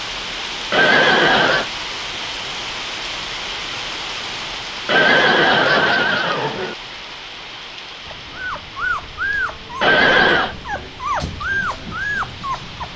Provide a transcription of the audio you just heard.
(no speech)